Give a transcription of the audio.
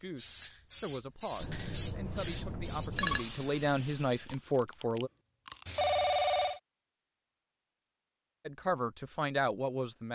Goose. There was a pause, and Tubby took the opportunity to lay down his knife and fork for a little. Carver to find out what was the matter.